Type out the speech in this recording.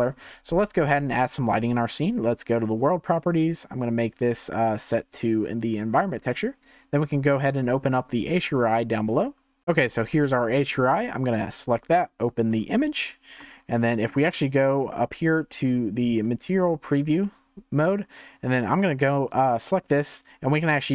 So let's go ahead and add some lighting in our scene. Let's go to the world properties. I'm going to make this set to the environment texture. Then we can go ahead and open up the HDRI down below. Okay, so here's our HDRI. I'm going to select that, open the image. And then if we actually go up here to the material preview mode, and then I'm going to go select this, and we can actually